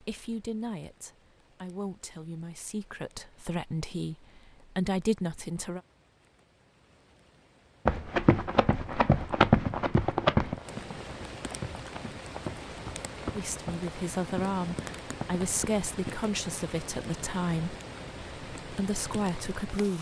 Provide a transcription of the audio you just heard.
"If you deny it, I won't tell you my secret," threatened he, and I did not interrupt. He released me with his other arm. I was scarcely conscious of it at the time, and the squire took a broom